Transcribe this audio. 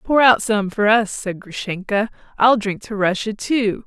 "Pour out some for us," said Grushenka. "I'll drink to Russia too."